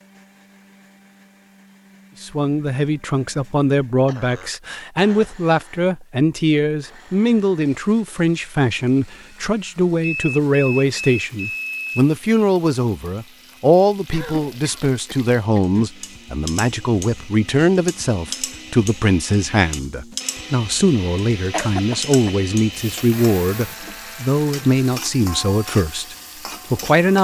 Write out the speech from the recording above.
He swung the heavy trunks up on their broad backs, and with laughter and tears, mingled in true French fashion, trudged away to the railway station. When the funeral was over, all the people dispersed to their homes, and the magical whip returned of itself to the prince's hand. Now, sooner or later, kindness always meets its reward, though it may not seem so at first. For quite an hour,